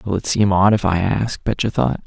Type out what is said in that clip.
Will it seem odd if I ask? Betcha thought.